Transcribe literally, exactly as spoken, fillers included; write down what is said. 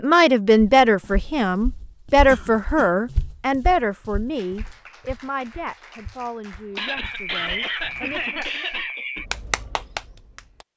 might have been better for him, better for her, and better for me if my debt had fallen due yesterday and if